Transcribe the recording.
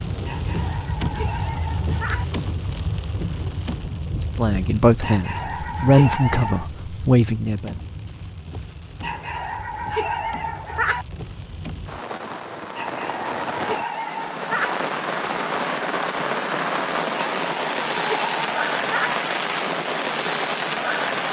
Flag in both hands, ran from cover, waving their banner.